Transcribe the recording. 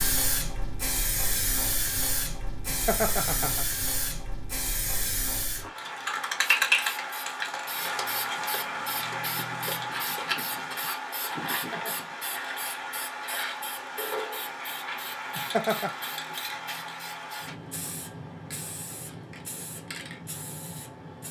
(no speech)